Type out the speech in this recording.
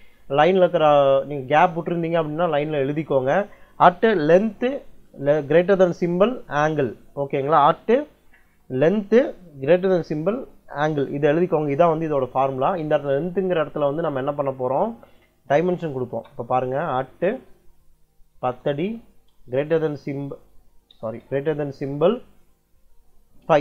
லைனில் இருக்கிற நீங்கள் கேப் விட்டுருந்தீங்க அப்படின்னா லைனில் எழுதிக்கோங்க. At length greater than symbol angle ஓகேங்களா. At length greater than symbol angle இது எழுதிக்கோங்க. இதான் வந்து இதோட ஃபார்முலா. இந்த இடத்துல லென்த்துங்கிற இடத்துல வந்து நம்ம என்ன பண்ண போகிறோம், டைமென்ஷன் கொடுப்போம். இப்போ பாருங்கள், அட் 10 அடி greater than symbol 5